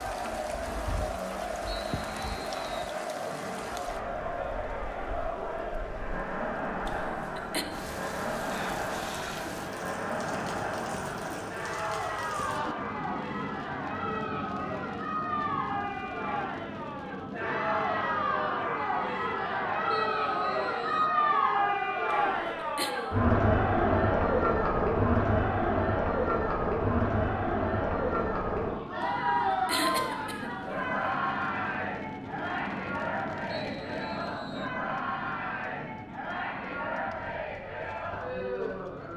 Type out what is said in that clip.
(no speech)